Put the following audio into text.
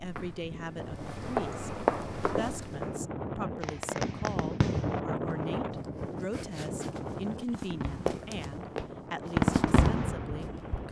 everyday habit of the trees. Vestments, properly so called, are ornate, grotesque, inconvenient, and, at least ostensibly,